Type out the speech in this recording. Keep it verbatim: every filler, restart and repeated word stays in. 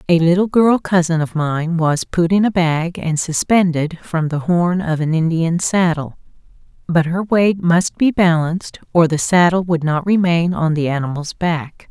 A little girl cousin of mine was put in a bag and suspended from the horn of an Indian saddle. But her weight must be balanced, or the saddle would not remain on the animal's back.